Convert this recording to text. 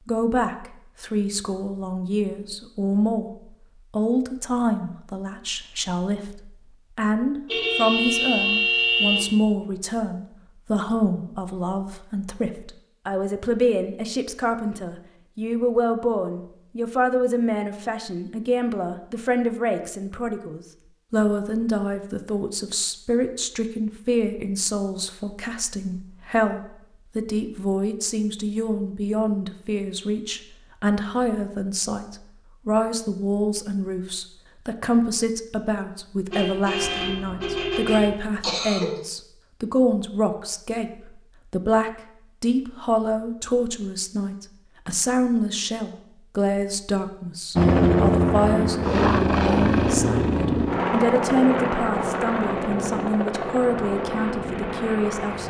Go back 80 long years or more, old time the latch shall lift, and from his urn once more return, the home of love and thrift. I was a plebeian, a ship's carpenter. You were well born. Your father was a man of fashion, a gambler, the friend of rakes and prodigals. Lower than dive the thoughts of spirit-stricken fear in souls forecasting hell. The deep void seems to yawn beyond fear's reach, and higher than sight rise the walls and roofs that compass it about with everlasting night. The grey path ends, the gaunt rocks gape, the black, deep, hollow, tortuous night, a soundless shell, glares darkness, while the fires of the side. And at a turn of the path stumbled upon something which horribly accounted for the curious absence